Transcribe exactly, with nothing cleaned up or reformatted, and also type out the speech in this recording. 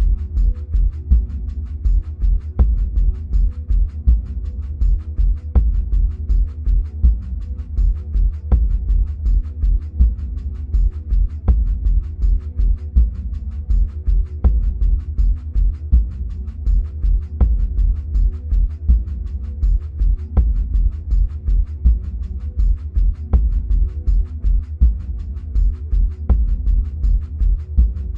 (no speech)